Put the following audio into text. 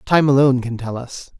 Time alone can tell us.